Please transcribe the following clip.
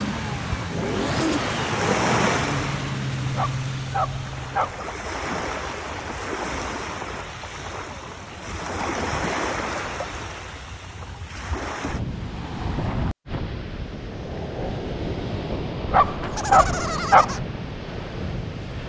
(no speech)